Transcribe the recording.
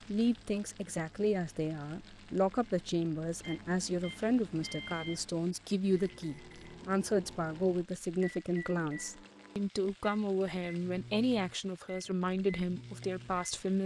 Leave things exactly as they are, lock up the chambers, and as you're a friend of Mr. Cardlestone's, give you the key, answered Spargo with a significant glance. To come over him when any action of hers reminded him of their past familiarity.